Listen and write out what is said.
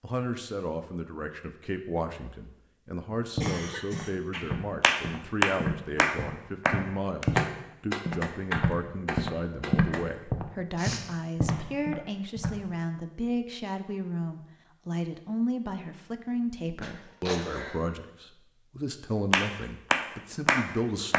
The hunters set off in the direction of Cape Washington, and the hard snow so favored their march that in 3 hours they had gone 15 miles, Duke jumping and barking beside them all the way. Her dark eyes peered anxiously around the big, shadowy room, lighted only by her flickering taper. Our projects. Let us tell him nothing, but simply build a